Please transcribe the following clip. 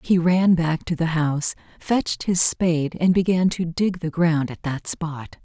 He ran back to the house, fetched his spade, and began to dig the ground at that spot.